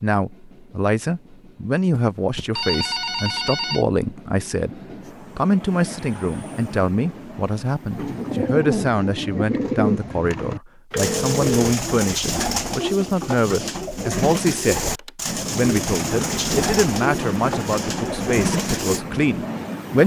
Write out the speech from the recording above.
Now, Eliza, when you have washed your face and stopped bawling, I said, come into my sitting room and tell me what has happened. She heard a sound as she went down the corridor, like someone moving furniture, but she was not nervous. As Halsey said, when we told her, it didn't matter much about the cook's face if it was clean.